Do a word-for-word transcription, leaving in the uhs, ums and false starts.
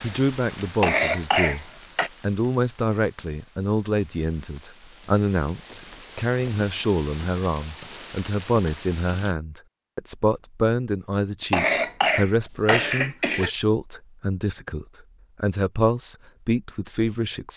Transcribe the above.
He drew back the bolt of his door, and almost directly an old lady entered, unannounced, carrying her shawl on her arm and her bonnet in her hand. A spot burned in either cheek. Her respiration was short and difficult, and her pulse beat with feverish excitement.